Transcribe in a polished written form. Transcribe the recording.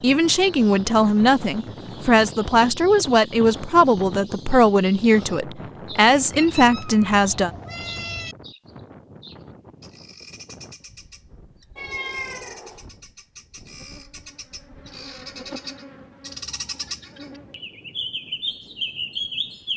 Even shaking would tell him nothing, for as the plaster was wet, it was probable that the pearl would adhere to it, as in fact it has done.